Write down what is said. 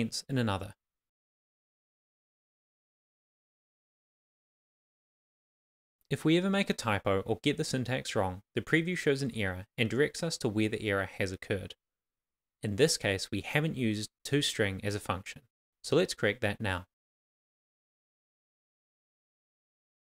in another. If we ever make a typo or get the syntax wrong, the preview shows an error and directs us to where the error has occurred. In this case, we haven't used toString as a function, so let's correct that now.